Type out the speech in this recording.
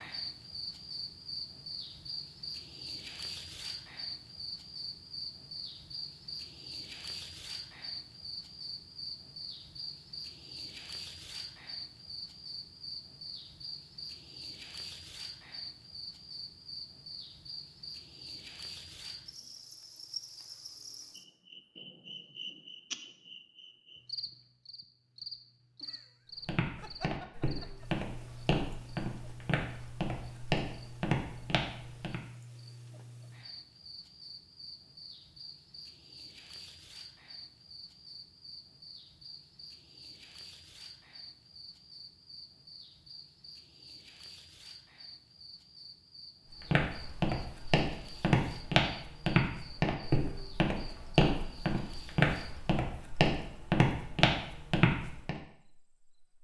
(no speech)